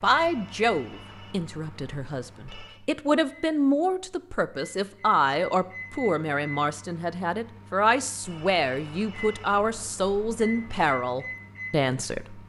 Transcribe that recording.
"By Jove," interrupted her husband, "it would have been more to the purpose if I or poor Mary Marston had had it, for I swear you put our souls in peril." Answered,